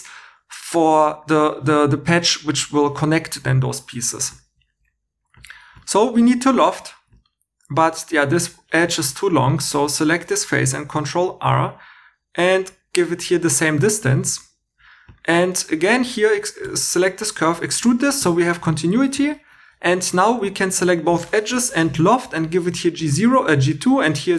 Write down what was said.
for the patch which will connect then those pieces. So we need to loft, but yeah, this edge is too long. So select this face and Control R and give it here the same distance. And again, here select this curve, extrude this, so we have continuity. And now we can select both edges and loft and give it here G0, G2, and here